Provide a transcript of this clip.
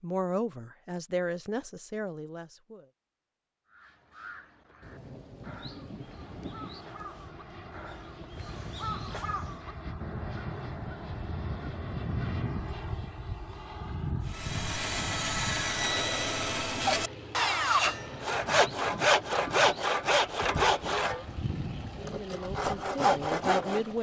Moreover, as there is necessarily less wood, in an open clearing about midway